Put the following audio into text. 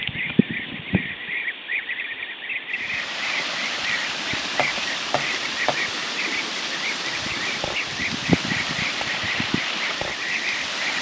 (no speech)